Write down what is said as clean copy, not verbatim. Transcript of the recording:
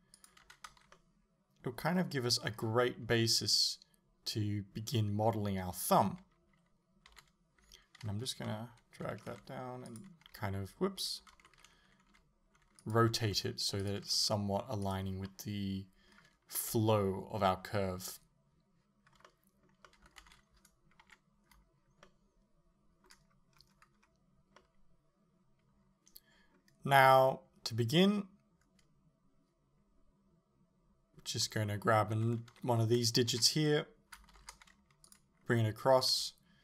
it'll kind of give us a great basis to begin modeling our thumb. And I'm just going to drag that down and kind of, whoops, rotate it so that it's somewhat aligning with the flow of our curve. Now, to begin, just going to grab one of these digits here, bring it across,